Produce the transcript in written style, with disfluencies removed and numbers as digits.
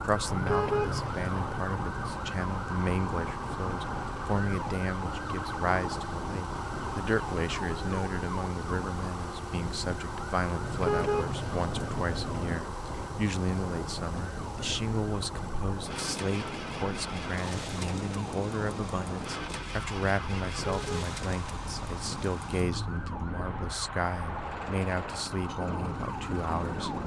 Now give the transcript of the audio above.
Across the mouth of this abandoned part of this channel, the main glacier flows, forming a dam which gives rise to a lake. The Dirt Glacier is noted among the rivermen as being subject to violent flood outbursts once or twice a year, usually in the late summer. The shingle was composed of slate, quartz, and granite, named in the order of abundance. After wrapping myself in my blankets, I still gazed into the marvelous sky and made out to sleep only about 2 hours.